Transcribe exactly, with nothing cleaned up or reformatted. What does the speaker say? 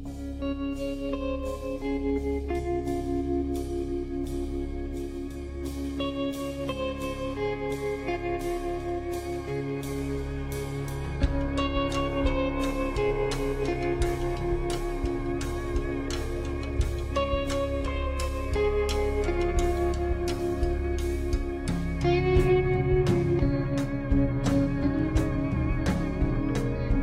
(no speech)